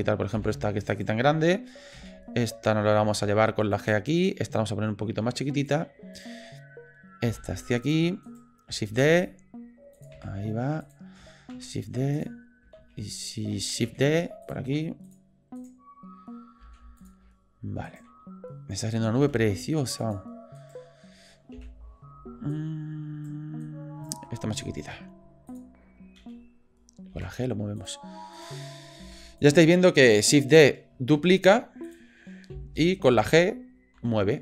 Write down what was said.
quitar, por ejemplo, esta que está aquí tan grande. Esta nos la vamos a llevar con la G aquí. Esta la vamos a poner un poquito más chiquitita. Esta hacia aquí. Shift D. Ahí va. Shift D. Y Shift D por aquí. Vale. Me está haciendo una nube preciosa. Esta más chiquitita. Con la G lo movemos. Ya estáis viendo que Shift D duplica y con la G mueve.